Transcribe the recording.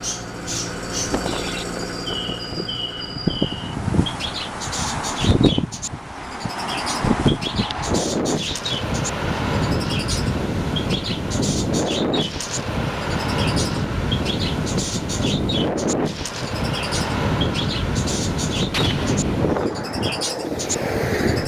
(no speech)